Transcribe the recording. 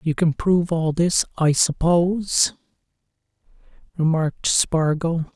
You can prove all this, I suppose, remarked Spargo.